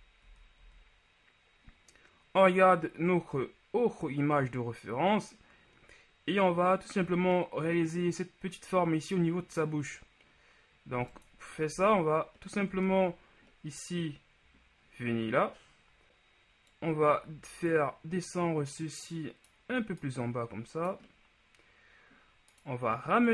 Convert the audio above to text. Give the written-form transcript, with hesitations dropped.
On regarde notre autre image de référence et on va tout simplement réaliser cette petite forme ici au niveau de sa bouche. Donc pour faire ça, on va tout simplement ici venir là. On va faire descendre ceci un peu plus en bas comme ça. On va ramener